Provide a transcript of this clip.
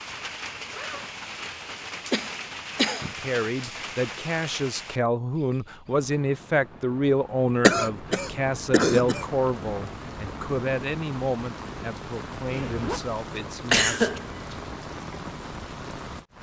carried that Cassius Calhoun was in effect the real owner of Casa del Corvo and could at any moment have proclaimed himself its master.